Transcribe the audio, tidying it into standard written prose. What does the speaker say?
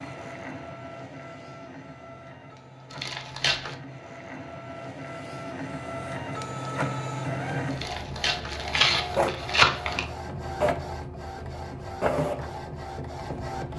(no speech)